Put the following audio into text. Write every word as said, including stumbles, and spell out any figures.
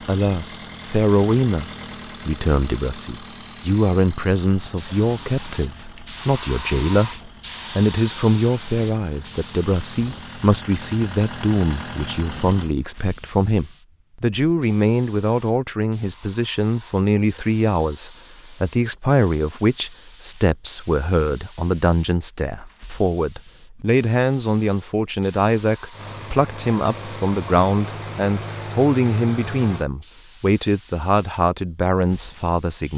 "Alas, fair Rowena," returned de Bracy, "you are in presence of your captive, not your jailer, and it is from your fair eyes that de Bracy must receive that doom which you fondly expect from him." The Jew remained without altering his position for nearly three hours, at the expiry of which steps were heard on the dungeon stair. Forward, laid hands on the unfortunate Isaac, plucked him up from the ground, and, holding him between them, waited the hard-hearted Baron's farther signature.